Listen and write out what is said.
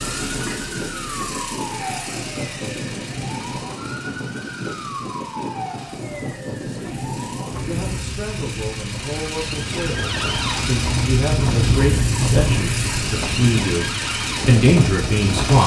Stranglehold in the whole local circle. Since we have a great possession, the clue in danger of being swamped.